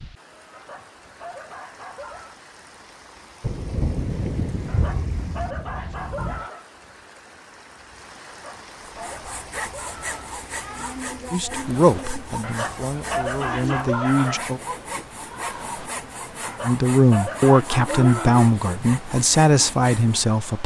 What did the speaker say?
Used rope had been flung over one of the huge in the room, or Captain Baumgarten had satisfied himself